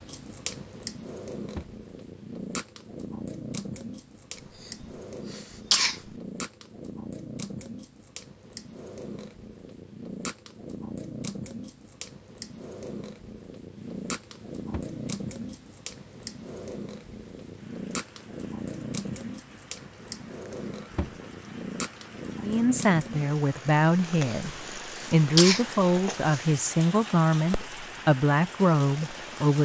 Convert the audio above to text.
Ian sat there with bowed head, and drew the folds of his single garment, a black robe, over